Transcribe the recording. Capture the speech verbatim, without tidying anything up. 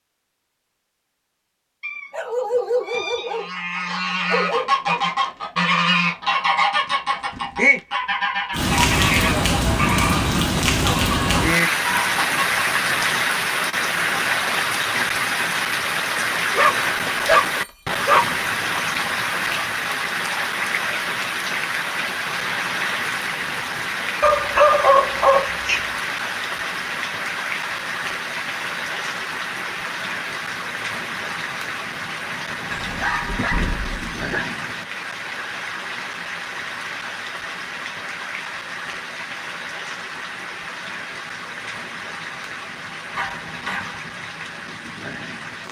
Eh.